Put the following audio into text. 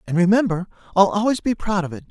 And remember, I'll always be proud of it.